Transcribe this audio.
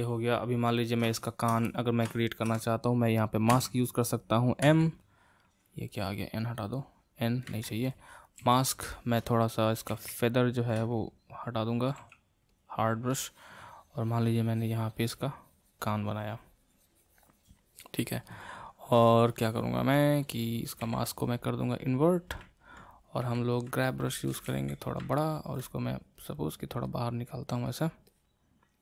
हो गया। अभी मान लीजिए मैं इसका कान अगर मैं क्रिएट करना चाहता हूँ, मैं यहाँ पे मास्क यूज़ कर सकता हूँ। ये क्या आ गया, एन हटा दो, एन नहीं चाहिए। मास्क मैं थोड़ा सा इसका फेदर जो है वो हटा दूँगा, हार्ड ब्रश, और मान लीजिए मैंने यहाँ पे इसका कान बनाया, ठीक है। और क्या करूँगा मैं कि इसका मास्क को मैं कर दूँगा इन्वर्ट, और हम लोग ग्रैब ब्रश यूज़ करेंगे थोड़ा बड़ा, और इसको मैं सपोज़ कि थोड़ा बाहर निकालता हूँ ऐसा,